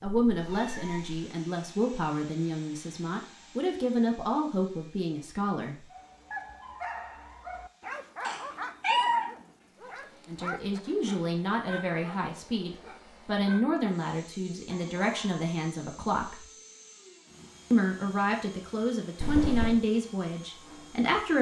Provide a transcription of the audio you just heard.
A woman of less energy and less willpower than young Mrs. Mott would have given up all hope of being a scholar. Hunter is usually not at a very high speed, but in northern latitudes in the direction of the hands of a clock. The steamer arrived at the close of a 29 days voyage, and after